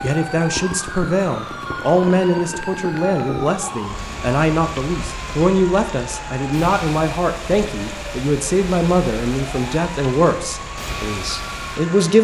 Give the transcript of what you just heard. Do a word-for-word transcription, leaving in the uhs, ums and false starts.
Yet if thou shouldst prevail, all men in this tortured land will bless thee, and I not the least. For when you left us, I did not in my heart thank you that you had saved my mother and me from death and worse. Please. It was given